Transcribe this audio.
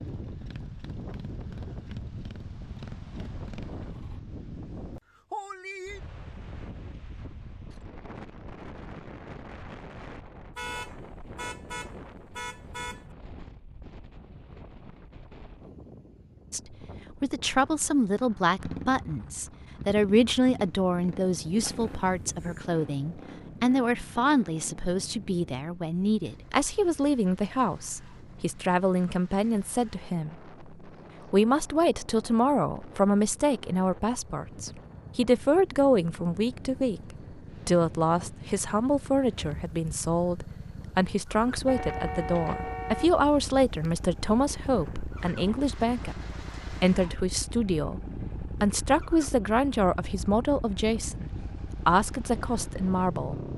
Holy! Were the troublesome little black buttons that originally adorned those useful parts of her clothing, and that were fondly supposed to be there when needed. As he was leaving the house, his traveling companion said to him, "We must wait till tomorrow from a mistake in our passports." He deferred going from week to week, till at last his humble furniture had been sold, and his trunks waited at the door. A few hours later, Mr. Thomas Hope, an English banker, entered his studio, and struck with the grandeur of his model of Jason, asked the cost in marble.